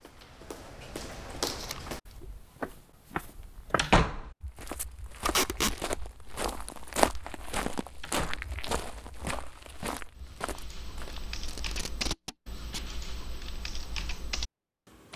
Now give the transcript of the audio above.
(no speech)